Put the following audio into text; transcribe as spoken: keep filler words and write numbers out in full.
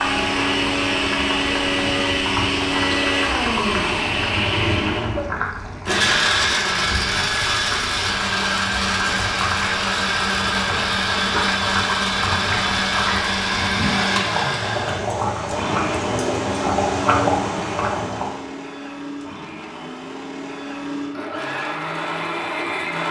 (no speech)